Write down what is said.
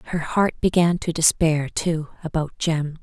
Her heart began to despair, too, about Jem.